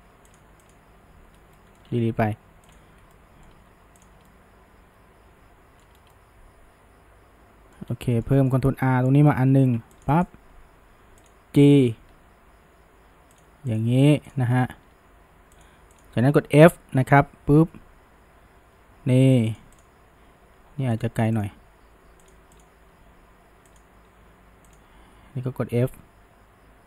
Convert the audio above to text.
รีไปโอเคเพิ่ม Ctrl R ตรงนี้มาอันนึงปั๊บ G อย่างนี้นะฮะจากนั้นกด F นะครับปุ๊บนี่อาจจะไกลหน่อยนี่ก็กด F